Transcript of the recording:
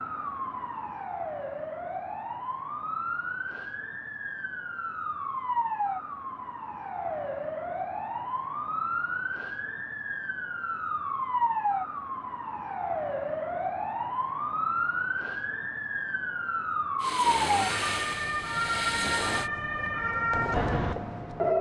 (no speech)